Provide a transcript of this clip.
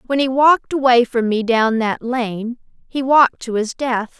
When he walked away from me down that lane, he walked to his death.